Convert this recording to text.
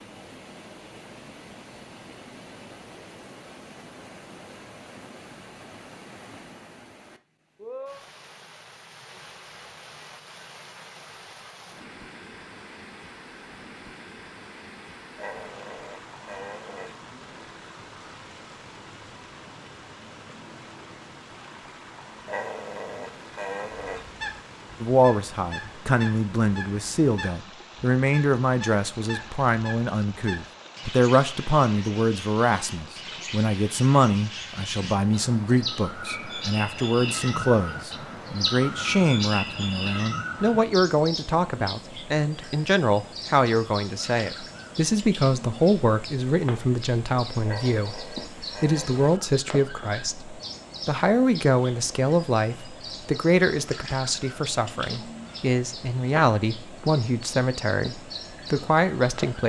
Walrus hide, cunningly blended with seal gut. The remainder of my dress was as primal and uncouth, but there rushed upon me the words of Erasmus, "When I get some money, I shall buy me some Greek books, and afterwards some clothes." And a great shame wrapped me around. Know what you are going to talk about, and, in general, how you are going to say it. This is because the whole work is written from the Gentile point of view. It is the world's history of Christ. The higher we go in the scale of life, the greater is the capacity for suffering, is, in reality, one huge cemetery, the quiet resting place